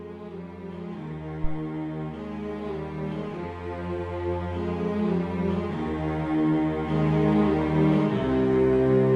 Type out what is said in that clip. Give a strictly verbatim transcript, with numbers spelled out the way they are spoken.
(no speech)